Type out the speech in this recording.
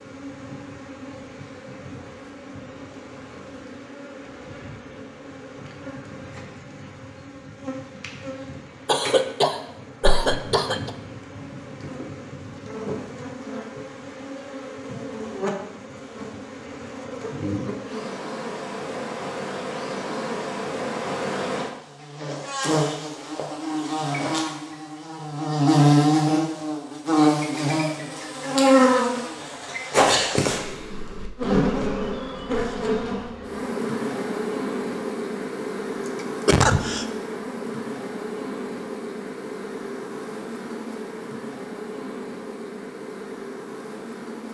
(no speech)